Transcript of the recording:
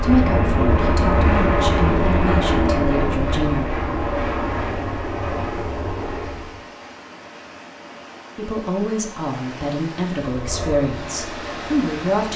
To make up for it, he talked much and with animation to Lady Georgina. People always are that inevitable experience. You're off